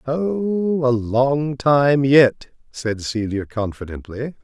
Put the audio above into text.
"Oh, a long time yet," said Celia confidently.